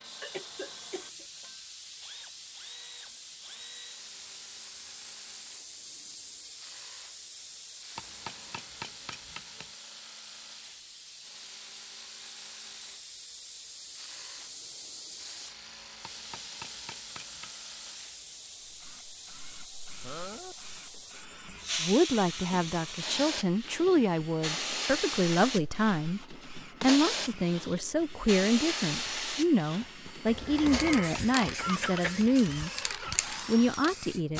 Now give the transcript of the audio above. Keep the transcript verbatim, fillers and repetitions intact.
Would like to have Doctor Chilton, truly I would. Perfectly lovely time. And lots of things were so queer and different, you know, like eating dinner at night instead of noon, when you ought to eat it